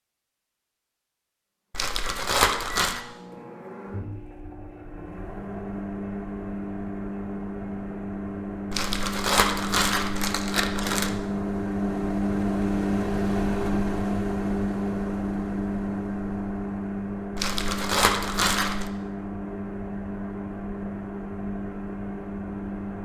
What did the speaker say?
(no speech)